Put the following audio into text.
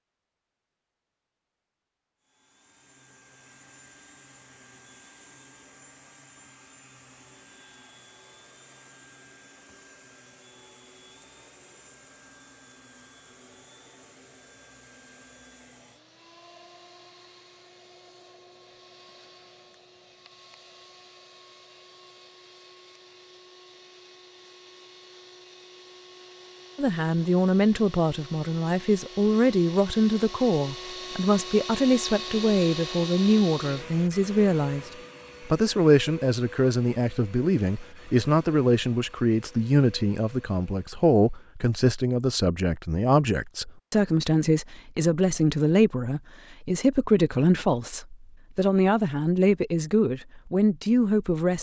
On the other hand, the ornamental part of modern life is already rotten to the core and must be utterly swept away before the new order of things is realized. But this relation, as it occurs in the act of believing, is not the relation which creates the unity of the complex whole, consisting of the subject and the objects. Circumstances is a blessing to the labourer is hypocritical and false. That on the other hand labour is good, when due hope of rest